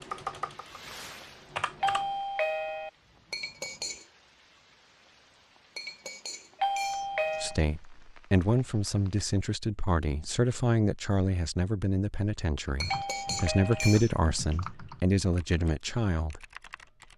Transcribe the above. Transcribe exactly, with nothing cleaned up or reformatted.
State, and one from some disinterested party certifying that Charlie has never been in the penitentiary, has never committed arson, and is a legitimate child.